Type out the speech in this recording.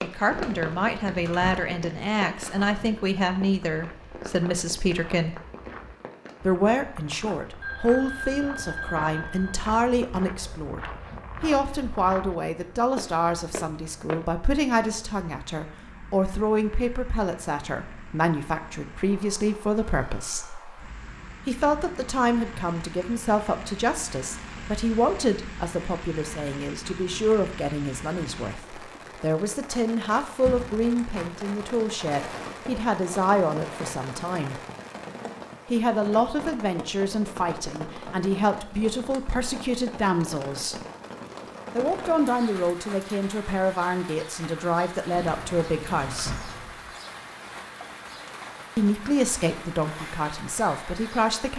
A carpenter might have a ladder and an axe, and I think we have neither, said Mrs. Peterkin. There were, in short, whole fields of crime entirely unexplored. He often whiled away the dullest hours of Sunday school by putting out his tongue at her, or throwing paper pellets at her, manufactured previously for the purpose. He felt that the time had come to give himself up to justice, but he wanted, as the popular saying is, to be sure of getting his money's worth. There was the tin half full of green paint in the tool shed. He'd had his eye on it for some time. He had a lot of adventures and fighting, and he helped beautiful persecuted damsels. They walked on down the road till they came to a pair of iron gates and a drive that led up to a big house. He neatly escaped the donkey cart himself, but he crashed the